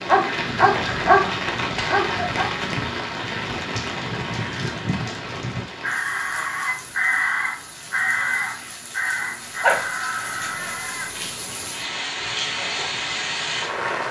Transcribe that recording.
(no speech)